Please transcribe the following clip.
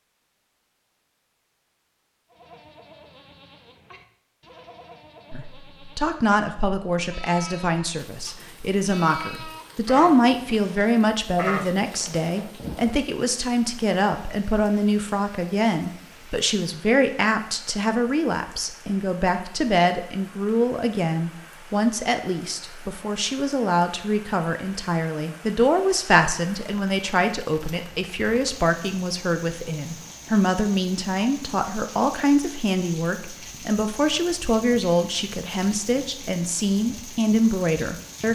Talk not of public worship as divine service. It is a mockery. The doll might feel very much better the next day and think it was time to get up and put on the new frock again, but she was very apt to have a relapse and go back to bed and gruel again, once at least, before she was allowed to recover entirely. The door was fastened, and when they tried to open it, a furious barking was heard within. Her mother, meantime, taught her all kinds of handiwork, and before she was 12 years old, she could hemstitch and seam and embroider.